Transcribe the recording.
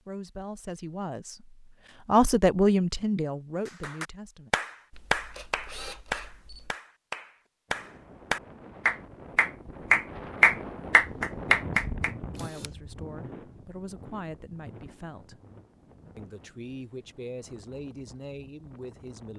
Rosebell says he was. Also that William Tyndale wrote the New Testament. Quiet was restored, but it was a quiet that might be felt. The tree which bears his lady's name with his